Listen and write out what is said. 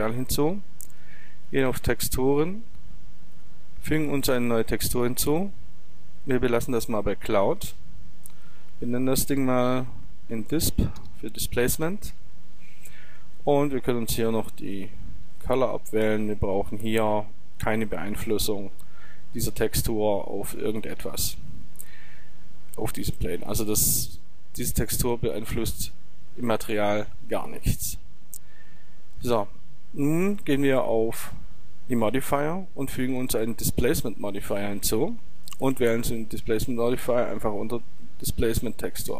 hinzu, gehen auf Texturen, fügen uns eine neue Textur hinzu. Wir belassen das mal bei Cloud. Wir nennen das Ding mal Indisp für Displacement. Und wir können uns hier noch die Color abwählen. Wir brauchen hier keine Beeinflussung dieser Textur auf irgendetwas, auf diesem Plane. Also diese Textur beeinflusst im Material gar nichts. So, nun gehen wir auf die Modifier und fügen uns einen Displacement Modifier hinzu und wählen den Displacement Modifier einfach unter Displacement Textur.